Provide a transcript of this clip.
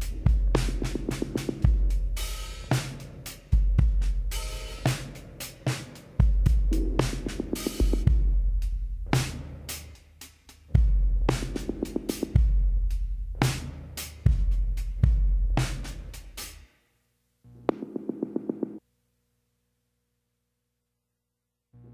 (no speech)